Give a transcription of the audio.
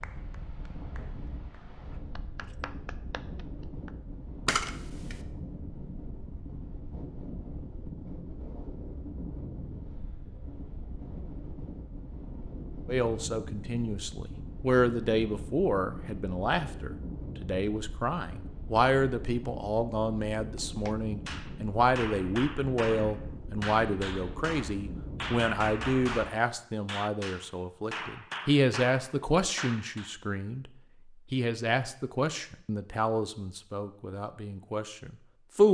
Wailed so continuously. Where the day before had been laughter, today was crying. Why are the people all gone mad this morning? And why do they weep and wail? And why do they go crazy when I do but ask them why they are so afflicted? He has asked the question, she screamed. He has asked the question. And the talisman spoke without being questioned.